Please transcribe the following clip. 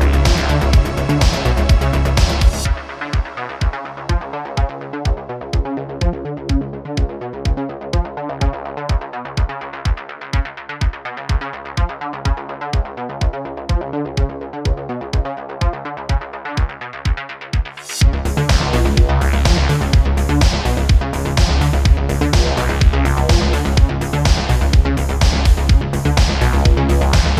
(no speech)